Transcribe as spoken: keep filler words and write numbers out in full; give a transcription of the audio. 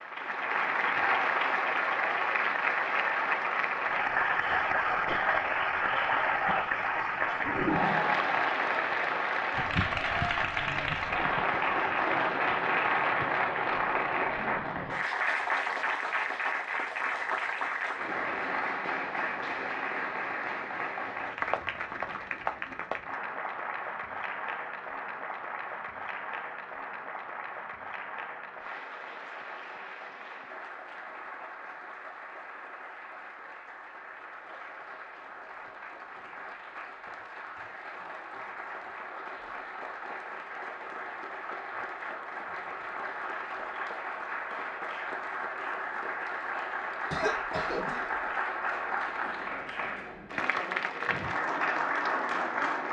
(no speech)